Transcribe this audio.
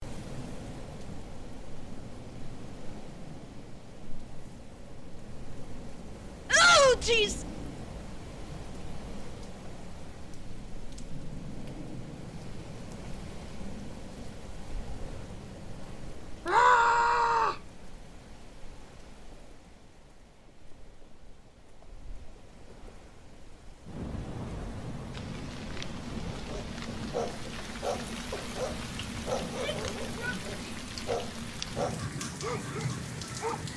Oh, jeez!